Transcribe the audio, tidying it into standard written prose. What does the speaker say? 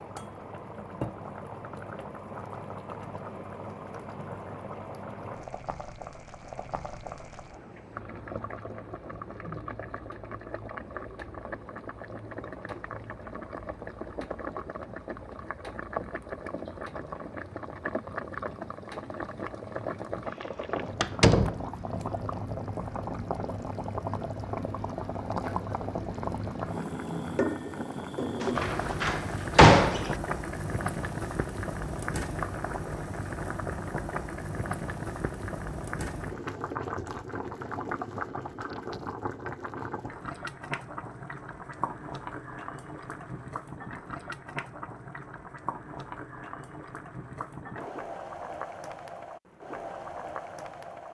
(no speech)